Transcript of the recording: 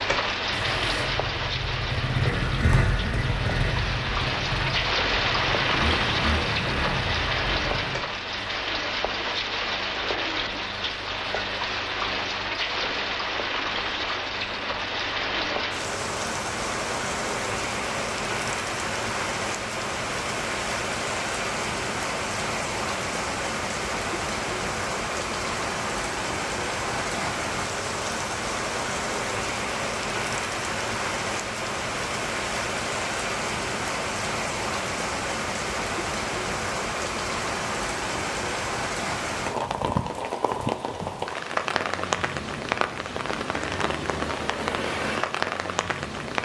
(no speech)